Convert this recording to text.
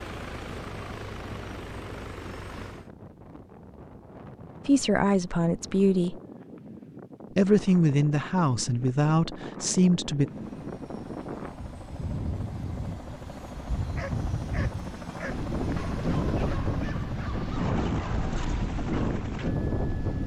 Feast your eyes upon its beauty. Everything within the house and without seemed to be...